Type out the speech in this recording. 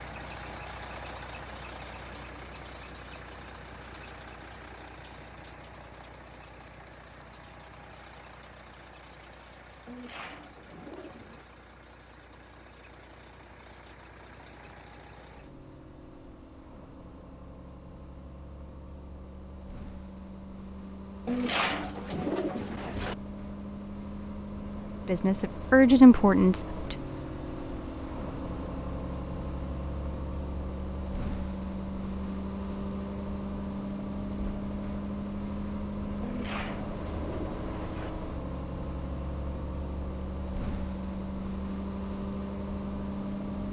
Business of urgent importance.